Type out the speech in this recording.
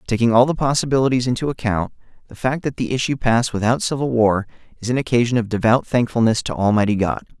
Taking all the possibilities into account, the fact that the issue passed without civil war is an occasion of devout thankfulness to Almighty God.